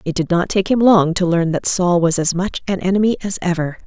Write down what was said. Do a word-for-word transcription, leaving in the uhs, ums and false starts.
It did not take him long to learn that Saul was as much an enemy as ever.